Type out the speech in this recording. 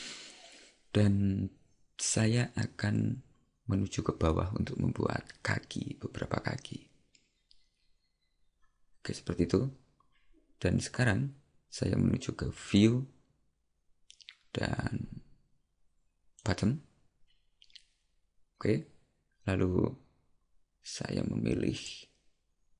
Dan saya akan menuju ke bawah untuk membuat kaki, beberapa kaki. Oke, seperti itu. Dan sekarang saya menuju ke view dan button. Oke, lalu saya memilih